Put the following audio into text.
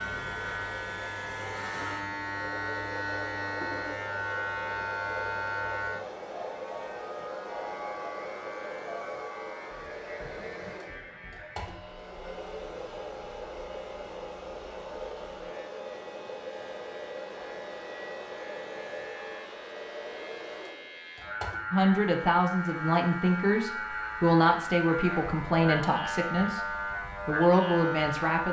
Hundreds of thousands of enlightened thinkers who will not stay where people complain and talk sickness. The world will advance rapidly.